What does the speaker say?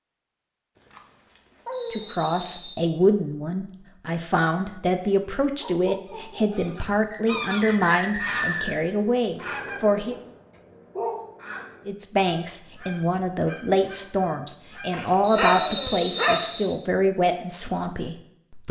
to cross a wooden one, I found that the approach to it had been partly undermined and carried away, for here its banks in one of the late storms, and all about the place was still very wet and swampy.